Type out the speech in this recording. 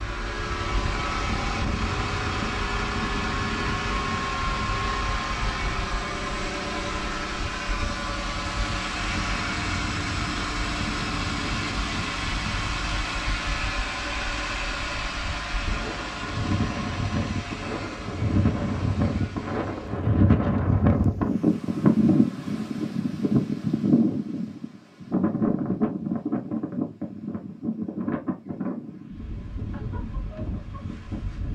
(no speech)